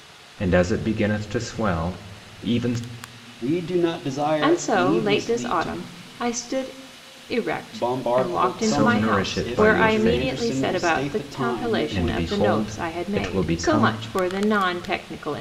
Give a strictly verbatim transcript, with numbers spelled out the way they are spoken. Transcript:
and as it beginneth to swell, even we do not desire. And so, late this autumn, I stood erect Bombard and walked into so my house, where I immediately set about the compilation of the notes I had made. So much for the non-technical